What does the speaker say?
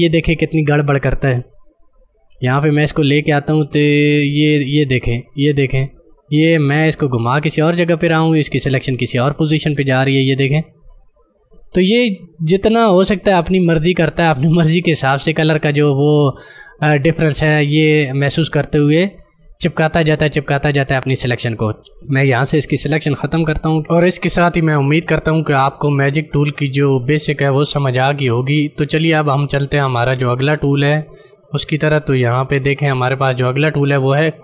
ये देखें कितनी गड़बड़ करता है। यहाँ पे मैं इसको लेके आता हूँ तो ये देखें ये मैं इसको घुमा किसी और जगह पे रहा हूँ, इसकी सिलेक्शन किसी और पोजीशन पे जा रही है। ये देखें, तो ये जितना हो सकता है अपनी मर्ज़ी करता है, अपनी मर्ज़ी के हिसाब से कलर का जो वो डिफरेंस है ये महसूस करते हुए चिपकाता जाता है अपनी सिलेक्शन को। मैं यहाँ से इसकी सिलेक्शन ख़त्म करता हूँ और इसके साथ ही मैं उम्मीद करता हूँ कि आपको मैजिक टूल की जो बेसिक है वो समझ आ गई होगी। तो चलिए अब हम चलते हैं हमारा जो अगला टूल है उसकी तरह। तो यहाँ पे देखें हमारे पास जो अगला टूल है वो है